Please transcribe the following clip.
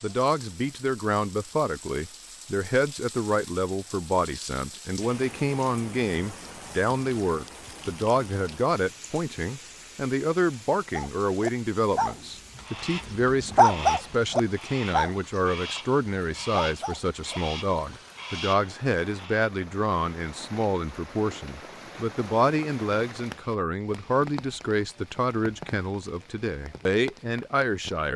The dogs beat their ground methodically, their heads at the right level for body scent, and when they came on game, down they worked, the dog that had got it pointing, and the other barking or awaiting developments. The teeth very strong, especially the canine, which are of extraordinary size for such a small dog. The dog's head is badly drawn and small in proportion, but the body and legs and coloring would hardly disgrace the Totteridge kennels of today. Bay and Ayrshire.